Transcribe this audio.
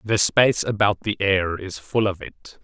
The space about the air is full of it.